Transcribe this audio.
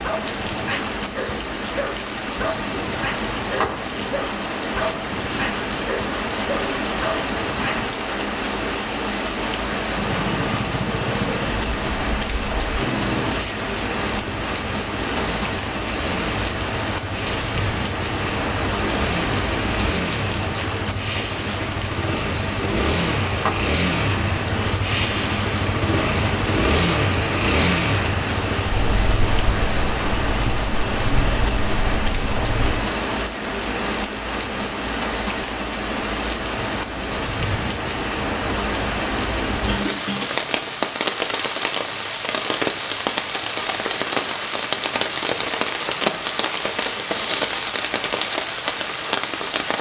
(no speech)